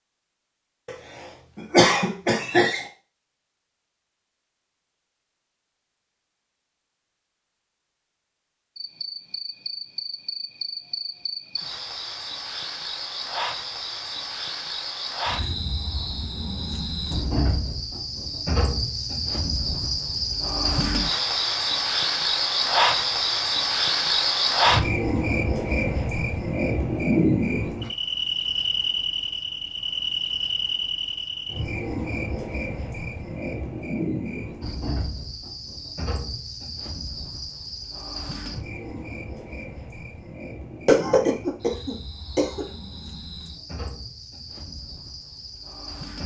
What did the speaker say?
(no speech)